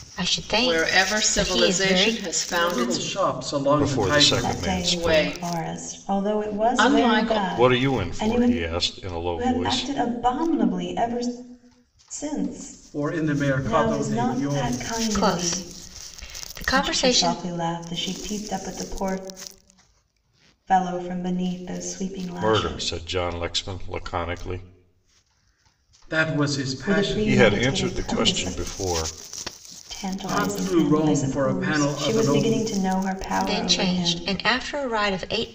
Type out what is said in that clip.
Ajitei. Wherever civilization has found its shops along before the second man's way. Although it was unlike bad, what are you in for? He asked in a low voice. Acted abominably ever since. Or in the Mercado de York. Close. The conversation. She softly laughed as she peeped up at the poor fellow from beneath those sweeping lashes. Murder, said John Lexman laconically. That was his passion. He had answered the question before. Tantalizing through Rome for a panel of she was beginning to know her power. Then changed, and after a ride of 8